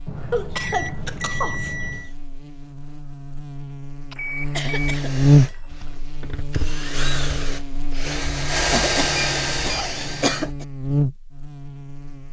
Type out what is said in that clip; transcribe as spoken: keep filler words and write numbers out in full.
(no speech)